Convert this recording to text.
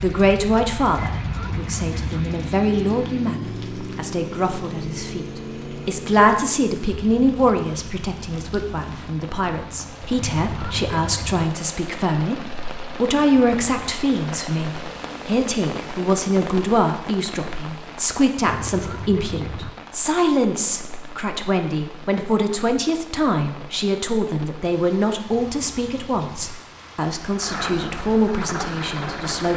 The Great White Father, he would say to them in a very lordly manner, as they groveled at his feet, is glad to see the Piccaninny warriors protecting his wigwam from the pirates. Peter, she asked, trying to speak firmly, what are your exact feelings for me? Herr Tig, who was in her boudoir eavesdropping, squeaked out something impudent. Silence! Cried Wendy, when for the 20th time she had told them that they were not all to speak at once, as constituted formal presentation to the slow